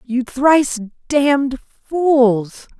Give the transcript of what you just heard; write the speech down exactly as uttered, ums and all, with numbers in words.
You thrice damned fools!